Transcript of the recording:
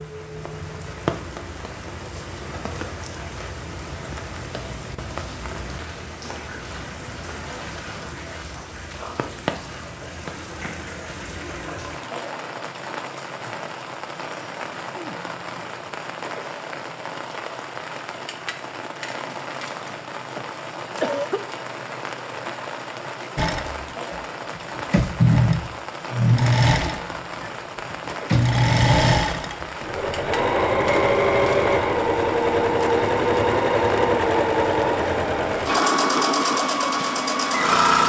(no speech)